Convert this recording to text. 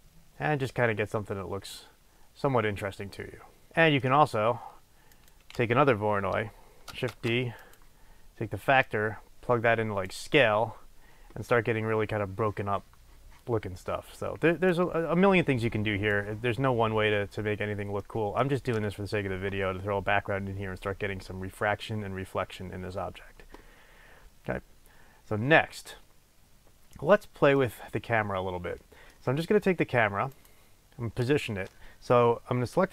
and just kind of get something that looks somewhat interesting to you. And you can also take another Voronoi, Shift D, take the factor, plug that into like scale, and start getting really kind of broken up looking stuff. So there's a million things you can do here. There's no one way to make anything look cool. I'm just doing this for the sake of the video to throw a background in here and start getting some refraction and reflection in this object. Okay, so next, let's play with the camera a little bit. So I'm just going to take the camera and position it. So I'm going to select